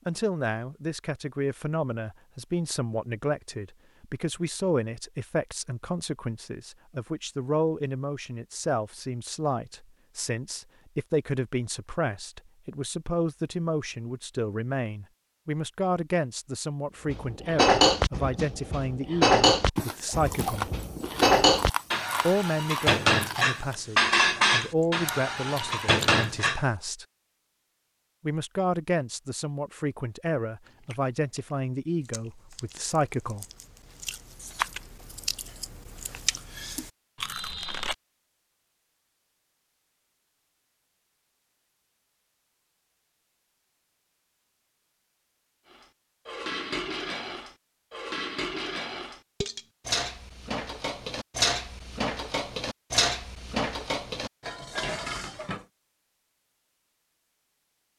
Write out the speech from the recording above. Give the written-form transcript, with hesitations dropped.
Until now, this category of phenomena has been somewhat neglected, because we saw in it effects and consequences of which the role in emotion itself seemed slight, since, if they could have been suppressed, it was supposed that emotion would still remain. We must guard against the somewhat frequent error of identifying the evil with the psychical. All men neglect it in the passage, and all regret the loss of it when it is past. We must guard against the somewhat frequent error of identifying the ego with the psychical.